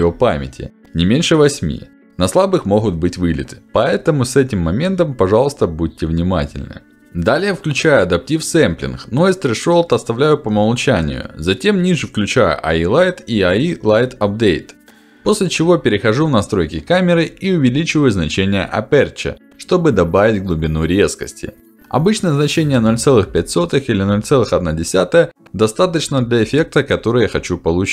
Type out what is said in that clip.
его памяти, не меньше 8. На слабых могут быть вылеты, поэтому с этим моментом, пожалуйста, будьте внимательны. Далее включаю Adaptive Sampling, Noise Threshold оставляю по умолчанию. Затем ниже включаю AI Light и AI Light Update. После чего перехожу в настройки камеры и увеличиваю значение Aperture, чтобы добавить глубину резкости. Обычно значение 0,5 или 0,1 достаточно для эффекта, который я хочу получить.